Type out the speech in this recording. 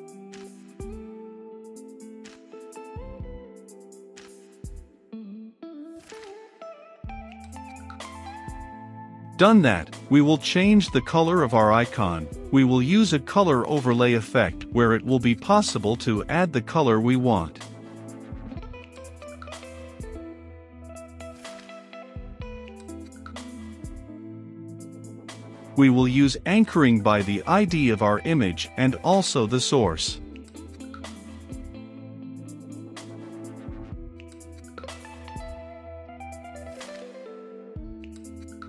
Done that, we will change the color of our icon. We will use a color overlay effect where it will be possible to add the color we want. We will use anchoring by the ID of our image and also the source.